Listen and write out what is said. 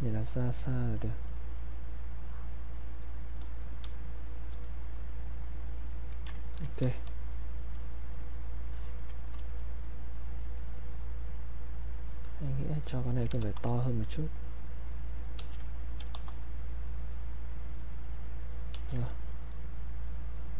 Ini là xa xa là được. Ok. Anh nghĩ cho cái này cần phải to hơn một chút. Rồi.